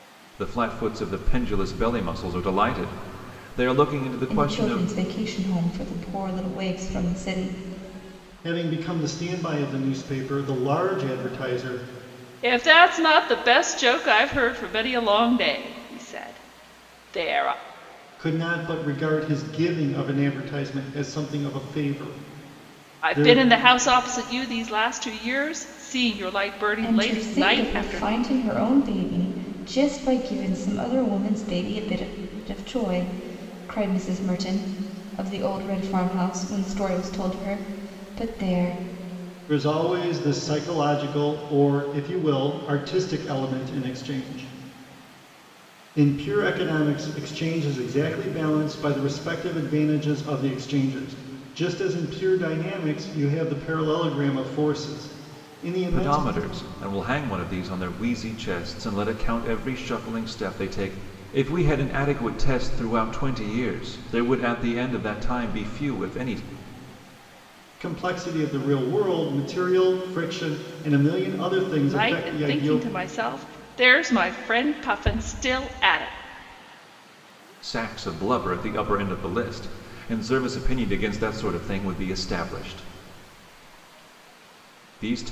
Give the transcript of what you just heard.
The flatfoots of the pendulous belly muscles are delighted. They are looking into the question of children's vacation home for the poor little waifs from the city. Having become the standby of the newspaper, the large advertiser. If that's not the best joke I've heard for many a long day, he said. There. Could not but regard his giving of an advertisement as something of a favor. I've been in the house opposite you these last 2 years, seeing your light burning late night after finding her own baby, just by giving some other woman's baby a bit of joy, cried Mrs. Merton of the old red farmhouse when the story was told to her. But there's always this psychological, or, if you will, artistic element in exchange. In pure economics, exchange is exactly balanced by the respective advantages of the exchangers. Just as in pure dynamics, you have the parallelogram of forces. In the pedometers, and we'll hang one of these on their wheezy chests and let it count every shuffling step they take. If we had an adequate test throughout 20 years, there would at the end of that time be few, if any, complexity of the real world, material, friction, and a million other things affect the ideal. Thinking to myself, there's my friend Puffin still at it. Sacks of blubber at the upper end of the list, and Zerva's opinion against that sort of thing would be established. These